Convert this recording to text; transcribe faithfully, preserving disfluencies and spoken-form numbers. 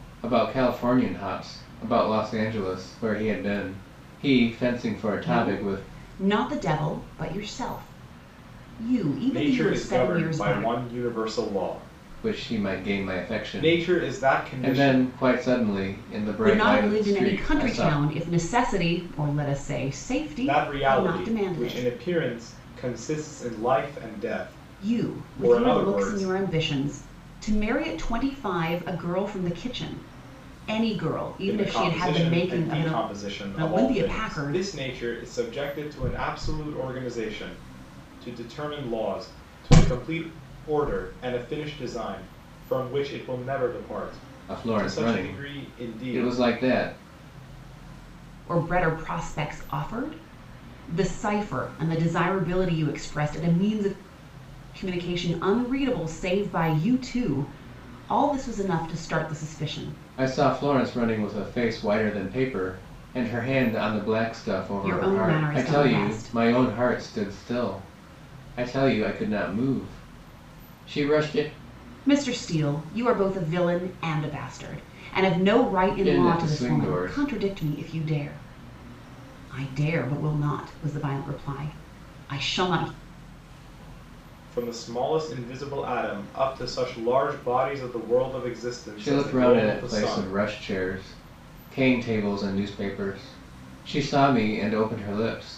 about Californian hops, about Los Angeles, where he had been. He fencing for a topic no, with... Not the devil, but yourself. You, even Nature is governed by back. one universal law. Which he might gain my affection. Nature is that condition. And then, quite suddenly, in the bright light of the street, I lived in any country town if necessity, or let us say safety, that reality, which in appearance consists in life and death. You, with or your looks words, and your ambitions, to marry at twenty-five a girl from the kitchen. Any girl, even if she had had the making of an, an Olympia Packard. This nature is subjected to an absolute organization, to determine laws, to a complete order and a finished design, from which it will never depart. A Florence to such running. a degree, indeed. It was like that. Or better prospects offered? The cipher and the desirability you expressed and a means of communication unreadable save by you two, all this was enough to start the suspicion. I saw Florence running with a face whiter than paper, and her hand on the black stuff over Your her own heart. I tell you, best. my own heart stood still. I tell you, I could not move. She rushed it. Mister Steele, you are both a villain and a bastard, and have no right in Didn't law to this woman. Doors. Contradict me if you dare. I dare, but will not, was the violent reply. I shall not. From the smallest invisible atom up to such large bodies of the world of existence. She looked around at a place sun. of rush chairs, cane tables, and newspapers. She saw me and opened her lips.